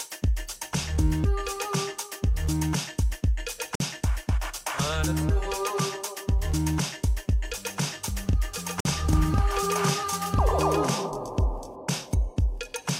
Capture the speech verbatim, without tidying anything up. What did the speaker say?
(no speech)